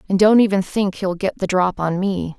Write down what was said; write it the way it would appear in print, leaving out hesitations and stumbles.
And don't even think he'll get the drop on me.